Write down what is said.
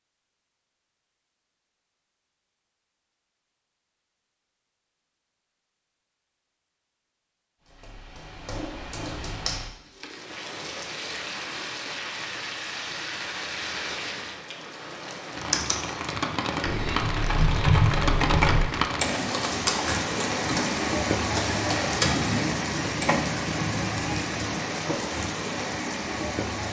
(no speech)